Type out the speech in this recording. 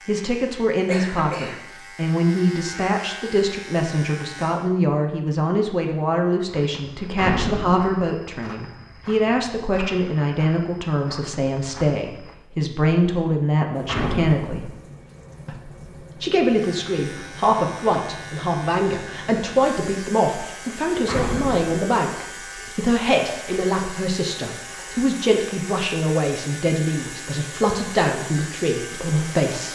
His tickets were in his pocket, and when he dispatched the district messenger to Scotland Yard, he was on his way to Waterloo Station to catch the Havre boat train. He had asked the question in identical terms of Sam Stay. His brain told him that much mechanically. She gave a little scream, half of fright and half of anger, and tried to beat them off, and found herself lying on the bank, with her head in the lap of her sister, who was gently brushing away some dead leaves that had fluttered down from the tree on her face.